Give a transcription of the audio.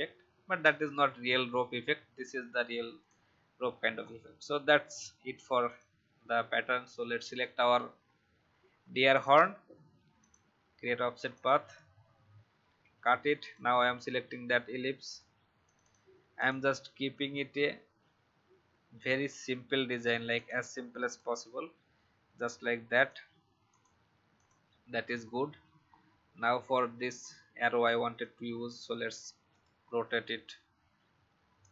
effect, but that is not real rope effect. This is the real rope kind of effect. So that's it for the pattern. So let's select our deer horn, create offset path, cut it. Now I am selecting that ellipse. I am just keeping it a very simple design, like as simple as possible, just like that. That is good. Now for this arrow I wanted to use, so let's rotate it